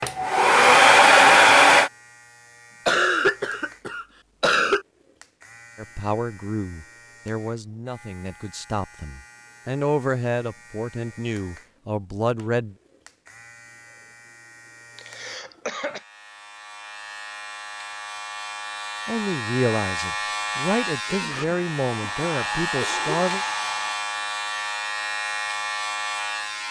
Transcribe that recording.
Their power grew. There was nothing that could stop them. And overhead a portent new, a blood-red... Only realize it. Right at this very moment, there are people starving...